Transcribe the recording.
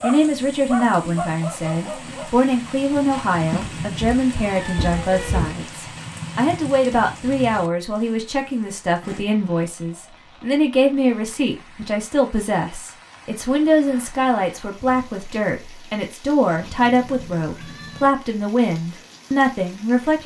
"My name is Richard Hinault," Blenfarne said, "born in Cleveland, Ohio, of German parentage on both sides. I had to wait about 3 hours while he was checking the stuff with the invoices, and then he gave me a receipt, which I still possess. Its windows and skylights were black with dirt, and its door, tied up with rope, flapped in the wind. Nothing, reflected